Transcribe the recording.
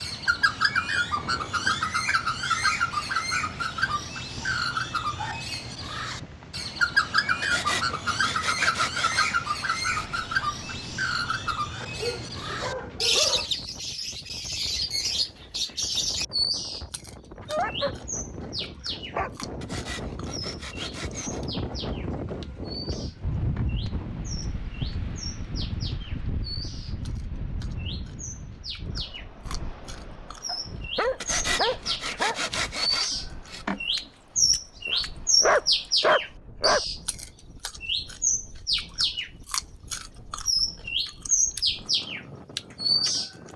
(no speech)